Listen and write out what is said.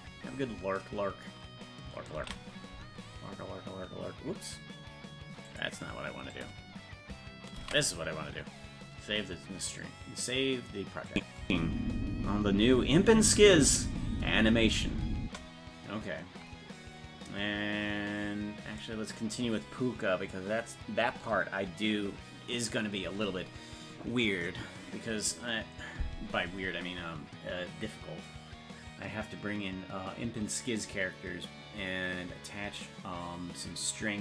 Have a good lurk. Whoops. That's not what I want to do. This is what I want to do. Save the stream. Save the project. On the new Imp and Skiz animation. Okay. And actually, let's continue with Puka, because that part is going to be a little bit weird, because by weird I mean difficult. I have to bring in Imp and Skiz characters and attach some strings